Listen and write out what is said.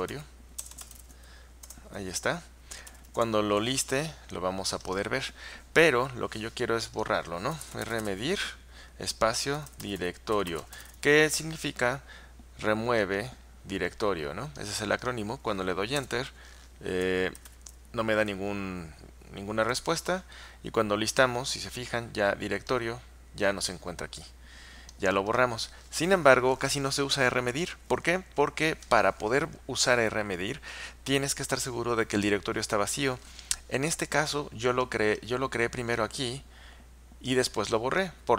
Ahí está. Cuando lo liste lo vamos a poder ver, pero lo que yo quiero es borrarlo, ¿no? Rmedir espacio directorio, que significa remueve directorio, ¿no? Ese es el acrónimo. Cuando le doy enter no me da ninguna respuesta, y cuando listamos, si se fijan, ya directorio ya no se encuentra aquí. Ya lo borramos. Sin embargo, casi no se usa rmedir. ¿Por qué? Porque para poder usar rmedir tienes que estar seguro de que el directorio está vacío. En este caso yo lo creé primero aquí y después lo borré.